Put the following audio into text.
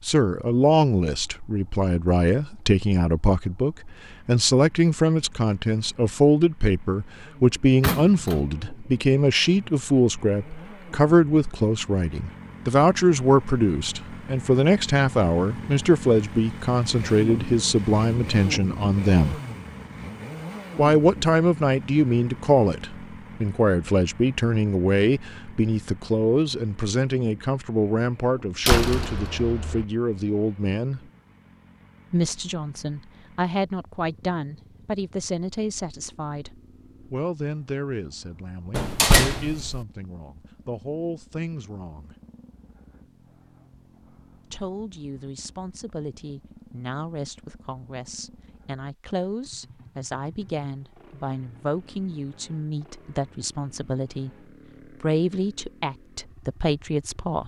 "Sir, a long list," replied Raya, taking out a pocketbook, and selecting from its contents a folded paper, which, being unfolded, became a sheet of foolscap covered with close writing. The vouchers were produced, and for the next half hour Mr. Fledgeby concentrated his sublime attention on them. "Why, what time of night do you mean to call it?" inquired Fledgeby, turning away beneath the clothes and presenting a comfortable rampart of shoulder to the chilled figure of the old man. "Mr. Johnson, I had not quite done, but if the senator is satisfied—" "Well, then, there is," said Lamley. "There is something wrong. The whole thing's wrong." "Told you the responsibility now rests with Congress, and I close, as I began, by invoking you to meet that responsibility, bravely to act the patriot's part.